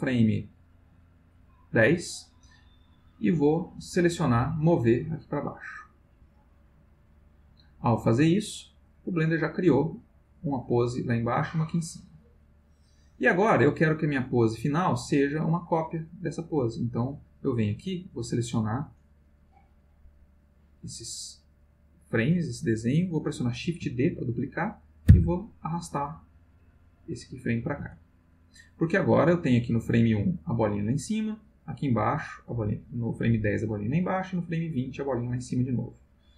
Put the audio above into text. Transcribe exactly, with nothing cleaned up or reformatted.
frame dez e vou selecionar mover aqui para baixo. Ao fazer isso, o Blender já criou uma pose lá embaixo e uma aqui em cima. E agora eu quero que a minha pose final seja uma cópia dessa pose. Então eu venho aqui, vou selecionar esses frames, esse desenho, vou pressionar Shift D para duplicar e vou arrastar esse aqui frame para cá. Porque agora eu tenho aqui no frame um a bolinha lá em cima, aqui embaixo, a bolinha, no frame dez a bolinha lá embaixo e no frame vinte a bolinha lá em cima de novo.